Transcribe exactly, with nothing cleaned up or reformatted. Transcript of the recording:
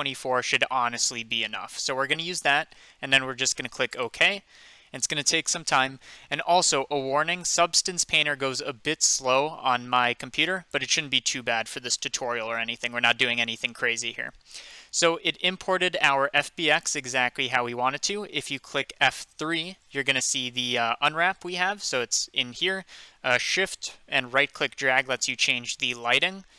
twenty-four should honestly be enough. So we're going to use that, and then we're just going to click OK. It's going to take some time. And also, a warning, Substance Painter goes a bit slow on my computer, but it shouldn't be too bad for this tutorial or anything. We're not doing anything crazy here. So it imported our F B X exactly how we want it to. If you click F three, you're going to see the uh, unwrap we have. So it's in here. Uh, shift and right-click drag lets you change the lighting.